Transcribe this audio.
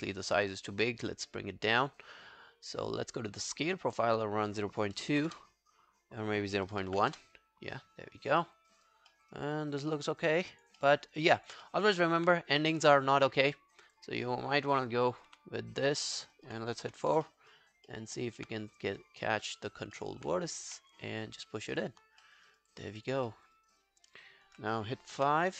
basically the size is too big. Let's bring it down. So let's go to the scale profile around 0.2 or maybe 0.1. Yeah, there we go. And this looks okay. But yeah, always remember endings are not okay. So you might want to go with this, and let's hit 4 and see if we can catch the controlled vertex and just push it in. There we go. Now hit 5